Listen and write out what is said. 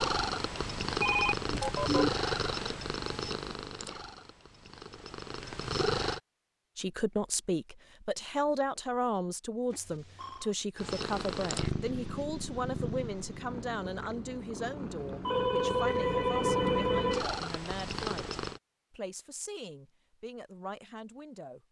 She could not speak, but held out her arms towards them till she could recover breath. Then he called to one of the women to come down and undo his own door, which finally had fastened behind her in her mad flight. Place for seeing, being at the right-hand window.